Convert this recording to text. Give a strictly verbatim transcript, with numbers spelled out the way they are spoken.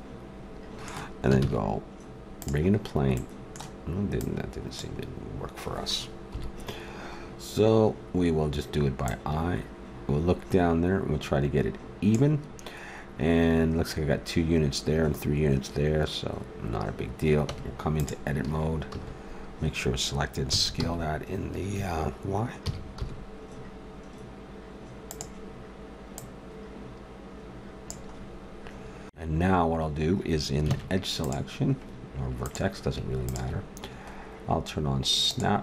and then go bring in a plane. Well, didn't that didn't seem to work for us. So we will just do it by eye. We'll look down there and we'll try to get it even. And looks like I got two units there and three units there, so not a big deal. We'll come into edit mode, make sure it's selected, scale that in the uh, Y. And now what I'll do is in edge selection, or vertex, doesn't really matter, I'll turn on snap